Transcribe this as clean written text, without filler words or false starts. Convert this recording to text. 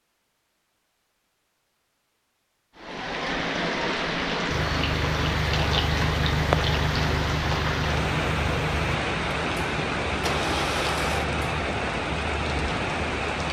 (no speech)